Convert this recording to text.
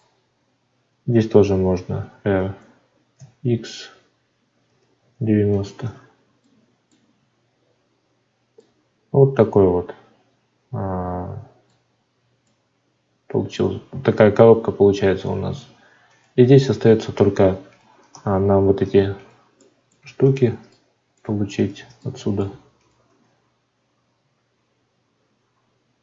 Здесь тоже можно rx90. Вот такой вот получилось. Такая коробка получается у нас. И здесь остается только нам вот эти штуки получить отсюда.